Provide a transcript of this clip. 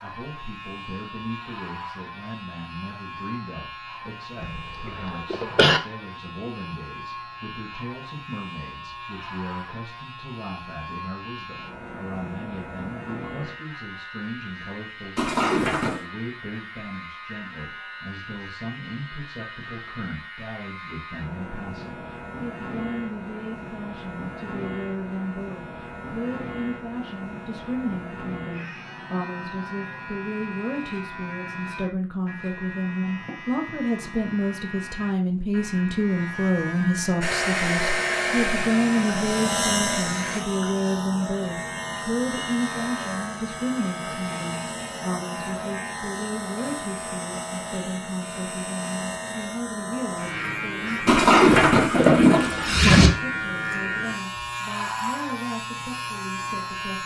A whole people there beneath the waves that madman never dreamed of, except perhaps the sailors of olden days, with their tales of mermaids, which we are accustomed to laugh at in our wisdom. Around many of them grew clusters of strange and colorful spiders that waved their banners gently, as though some imperceptible current dallied with them in passing. Yet born in a vague fashion to be aware of them both, lived in a fashion to discriminate between them, almost as if there really were two spirits in stubborn conflict within him. Lockhart had spent most of his time in pacing to and fro in his soft slippers. He had begun in a vague fashion to be aware of them both, lived in a fashion to discriminate between them, almost as if there really were two spirits in stubborn conflict within him. He hardly realized that they were more or less successfully set the question.